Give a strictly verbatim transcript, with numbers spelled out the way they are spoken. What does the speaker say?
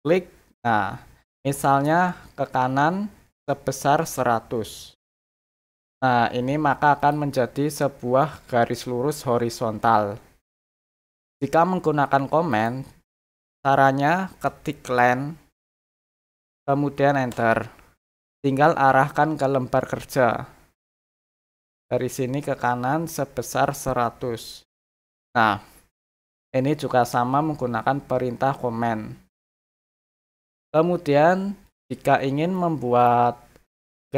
klik. Nah, misalnya ke kanan sebesar seratus. Nah, ini maka akan menjadi sebuah garis lurus horizontal. Jika menggunakan komen, caranya ketik len, kemudian enter. Tinggal arahkan ke lembar kerja. Dari sini ke kanan sebesar seratus. Nah, ini juga sama menggunakan perintah komen. Kemudian, jika ingin membuat